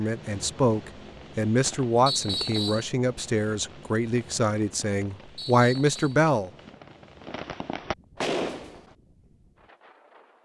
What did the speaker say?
and spoke, and Mr. Watson came rushing upstairs, greatly excited, saying, "Why, Mr. Bell!"